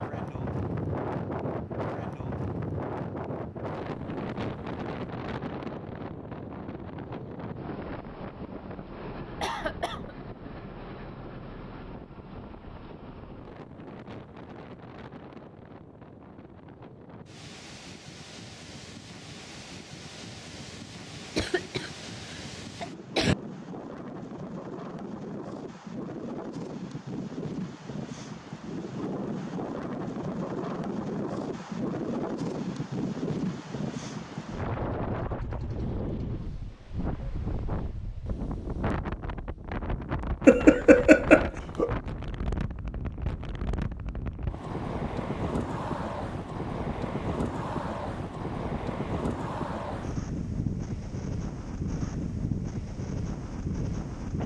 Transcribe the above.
(no speech)